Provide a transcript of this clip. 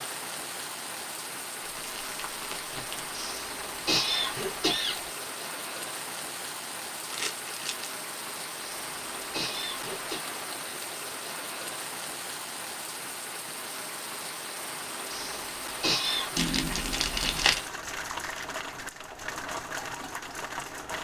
(no speech)